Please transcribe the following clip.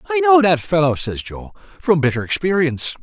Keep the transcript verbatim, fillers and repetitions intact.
"I know that fellow," says Joe, "from bitter experience.